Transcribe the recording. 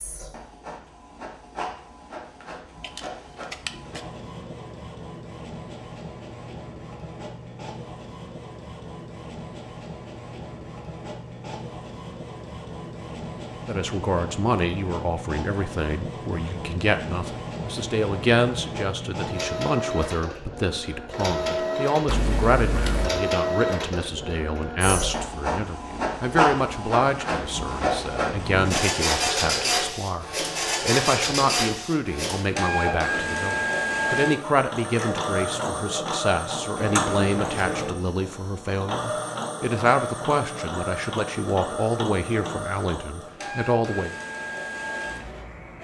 That as regards money, you are offering everything where you can get nothing. Mrs. Dale again suggested that he should lunch with her, but this he declined. He almost regretted now that he had not written to Mrs. Dale and asked for an interview. "I'm very much obliged to you, sir," he said, again taking off his hat to the squire. "And if I shall not be intruding, I'll make my way back to the village." Could any credit be given to Grace for her success, or any blame attached to Lily for her failure? It is out of the question that I should let you walk all the way here from Allington, and all the way